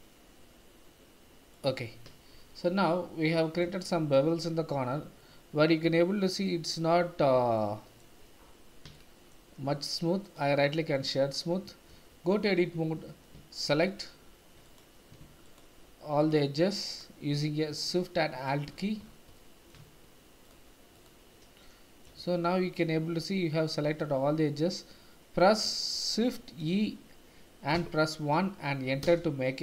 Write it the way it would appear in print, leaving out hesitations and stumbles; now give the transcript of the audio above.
Okay, so now we have created some bevels in the corner, but you can able to see it's not much smooth. I right click and shade smooth, go to edit mode, select all the edges using a shift and alt key. So now you can able to see you have selected all the edges. Press shift E and press 1 and enter to make